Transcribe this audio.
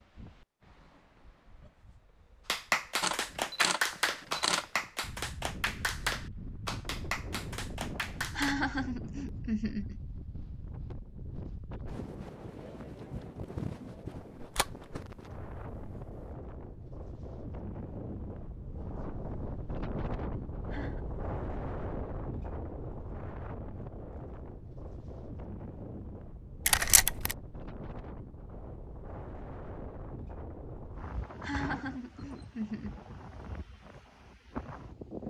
(no speech)